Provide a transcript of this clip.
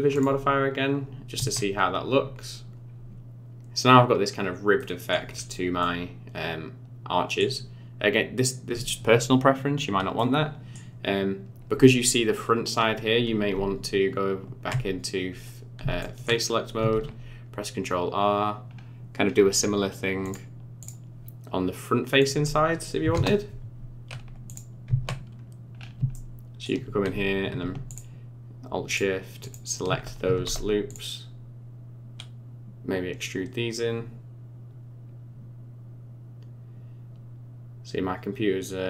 vision modifier again, just to see how that looks. So now I've got this kind of ribbed effect to my arches. Again, this is just personal preference, you might not want that. Because you see the front side here, you may want to go back into face select mode, press Ctrl R, kind of do a similar thing on the front facing sides if you wanted. So you could come in here and then Alt Shift, select those loops, maybe extrude these in. See, my computer's